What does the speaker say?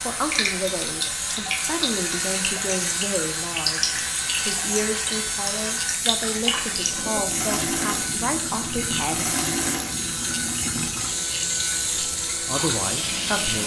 For Uncle Willie had suddenly begun to grow very large. His ears grew taller, so that they lifted the tall felt hat right off his head. Otherwise,